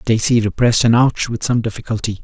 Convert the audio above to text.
Daisy repressed an ouch with some difficulty.